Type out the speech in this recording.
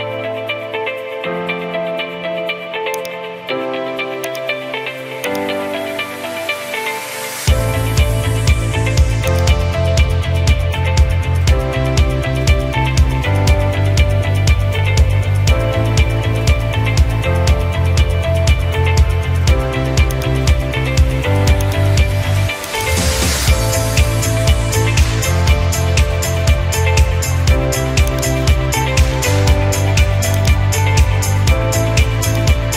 (no speech)